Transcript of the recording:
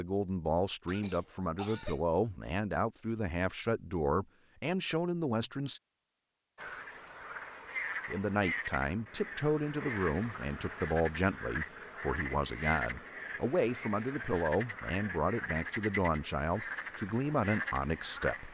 The golden ball streamed up from under the pillow and out through the half-shut door and shone in the western sky. In the night time, tiptoed into the room and took the ball gently, for he was a god, away from under the pillow and brought it back to the Dawn Child to gleam on an onyx step.